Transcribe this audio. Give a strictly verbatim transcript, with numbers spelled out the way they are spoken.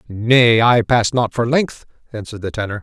"Nay, I pass not for length," answered the tanner.